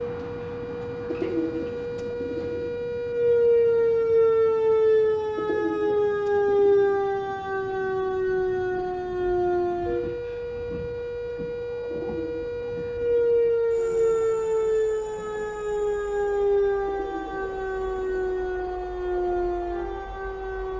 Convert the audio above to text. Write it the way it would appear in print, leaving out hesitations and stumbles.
(no speech)